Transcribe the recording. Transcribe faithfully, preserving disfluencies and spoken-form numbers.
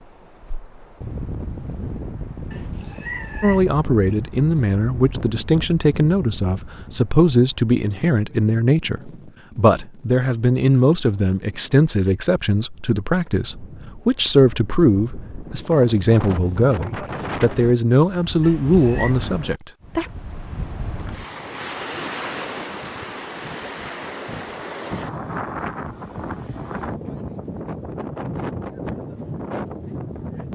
Generally operated in the manner which the distinction taken notice of supposes to be inherent in their nature. But there have been in most of them extensive exceptions to the practice, which serve to prove, as far as example will go, that there is no absolute rule on the subject. That